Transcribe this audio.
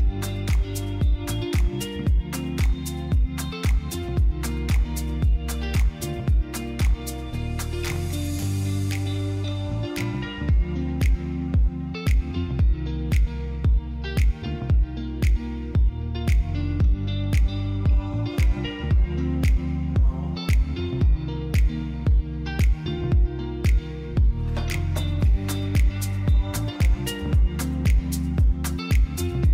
(no speech)